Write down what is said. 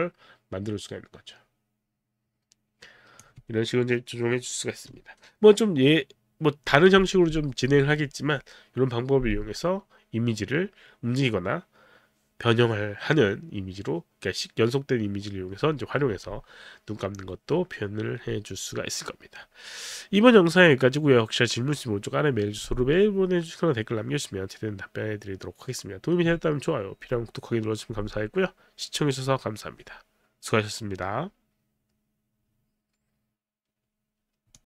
만들 수가 있는 거죠. 이런 식으로 이제 조정해 줄 수가 있습니다. 뭐 다른 형식으로 좀 진행을 하겠지만 이런 방법을 이용해서 이미지를 움직이거나 변형을 하는 이미지로, 그러니까 연속된 이미지를 이용해서 이제 활용해서 눈 감는 것도 표현을 해줄 수가 있을 겁니다. 이번 영상은 여기까지고요. 혹시 질문 있으면 오른쪽 아래 메일 주소로 메일 보내주시거나 댓글 남겨주시면 제대로 답변해 드리도록 하겠습니다. 도움이 되셨다면 좋아요, 필요하면 구독하기 눌러주시면 감사하고요. 시청해주셔서 감사합니다. 수고하셨습니다.